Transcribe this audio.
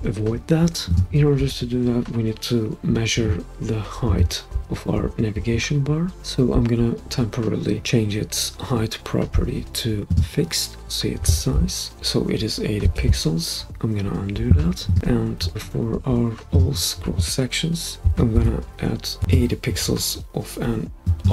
avoid that. In order to do that, we need to measure the height of our navigation bar. So I'm gonna temporarily change its height property to fixed, see its size. So it is 80 pixels. I'm gonna undo that. And for our all scroll sections, I'm gonna add 80 pixels of an